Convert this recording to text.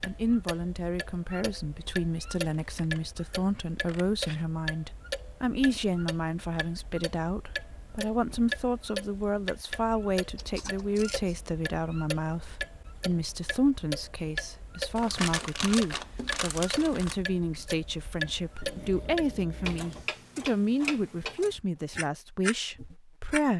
An involuntary comparison between Mr. Lennox and Mr. Thornton arose in her mind. I'm easier in my mind for having spit it out, but I want some thoughts of the world that's far away to take the weary taste of it out of my mouth. In Mr. Thornton's case, as far as Margaret knew, there was no intervening stage of friendship. Do anything for me. You don't mean he would refuse me this last wish? Prayer